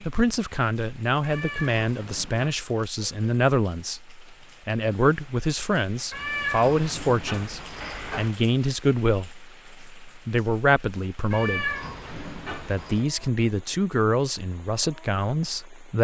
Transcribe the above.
The Prince of Conde now had the command of the Spanish forces in the Netherlands, and Edward, with his friends, followed his fortunes and gained his goodwill. They were rapidly promoted. That these can be the two girls in russet gowns,